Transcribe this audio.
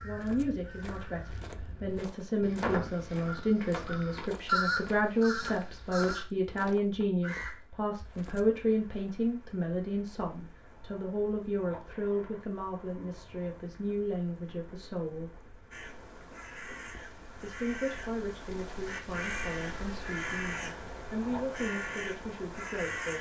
While music is not better, then Mr. Symonds gives us a most interesting description of the gradual steps by which the Italian genius passed from poetry and painting to melody and song, till the whole of Europe thrilled with the marvel and mystery of this new language of the soul. Distinguished by rich imagery, fine colour, and sweet music, and we were finished, for which we should be grateful.